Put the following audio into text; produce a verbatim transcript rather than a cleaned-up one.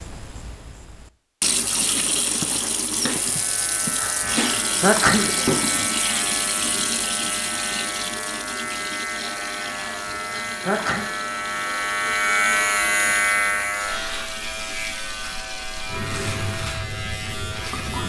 (no speech)